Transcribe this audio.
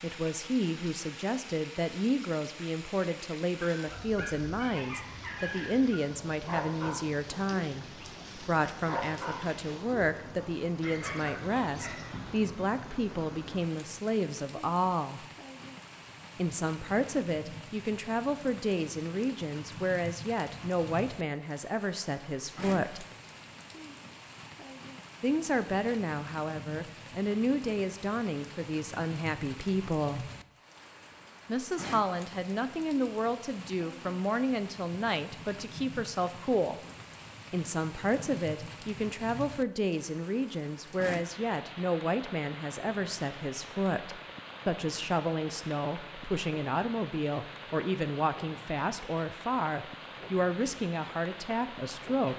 It was he who suggested that Negroes be imported to labor in the fields and mines, that the Indians might have an easier time. Brought from Africa to work, that the Indians might rest, these black people became the slaves of all. In some parts of it you can travel for days in regions where as yet no white man has ever set his foot. Things are better now, however, and a new day is dawning for these unhappy people. Mrs. Holland had nothing in the world to do from morning until night but to keep herself cool. In some parts of it you can travel for days in regions where as yet no white man has ever set his foot, such as shoveling snow, pushing an automobile, or even walking fast or far. You are risking a heart attack, a stroke,